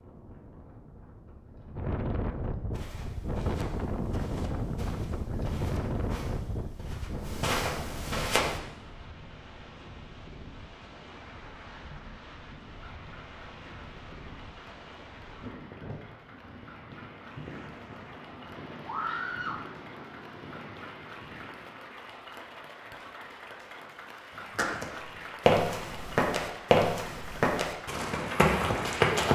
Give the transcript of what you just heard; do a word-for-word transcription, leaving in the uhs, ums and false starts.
(no speech)